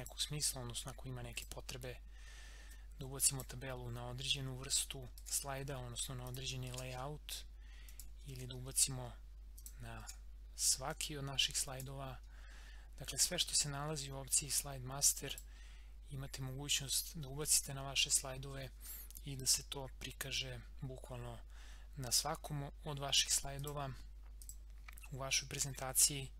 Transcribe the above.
nekog smisla, odnosno ako ima neke potrebe da ubacimo tabelu na određenu vrstu slajda, odnosno na određeni layout, ili da ubacimo na svaki od naših slajdova. Dakle, sve što se nalazi u opciji Slide Master imate mogućnost da ubacite na vaše slajdove i da se to prikaže bukvalno na svakom od vaših slajdova u vašoj prezentaciji.